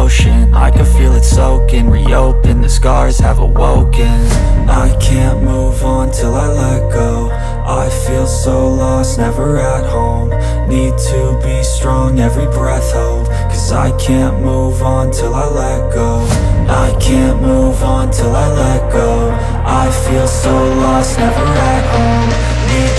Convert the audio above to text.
ocean. I can feel it soaking, reopen, the scars have awoken. I can't move on till I let go. I feel so lost, never at home. Need to be strong, every breath hope. Cause I can't move on till I let go. I can't move on till I let go. I feel so lost, never at home. Need